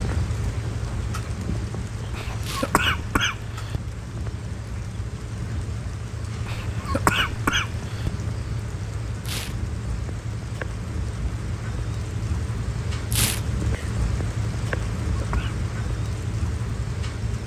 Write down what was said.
(no speech)